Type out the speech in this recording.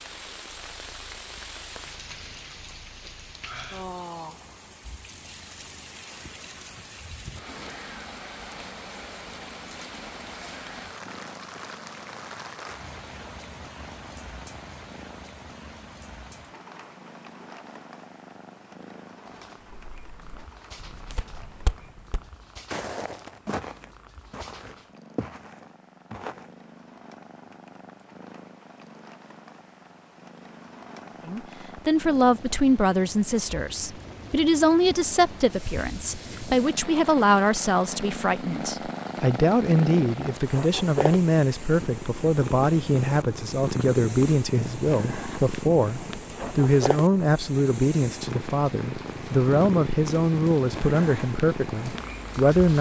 아. Than for love between brothers and sisters, but it is only a deceptive appearance, by which we have allowed ourselves to be frightened. I doubt, indeed, if the condition of any man is perfect before the body he inhabits is altogether obedient to his will, before, through his own absolute obedience to the Father, the realm of his own rule is put under him perfectly, whether